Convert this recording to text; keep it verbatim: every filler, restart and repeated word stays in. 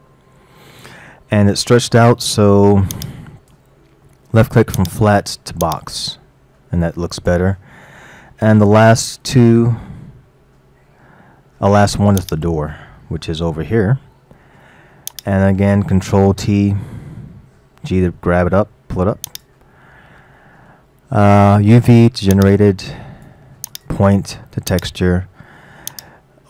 And it's stretched out, so left click from flat to box, and that looks better. And the last two, the last one is the door, which is over here. And again, Control T, G to grab it up, pull it up. Uh, U V to generated, point to texture,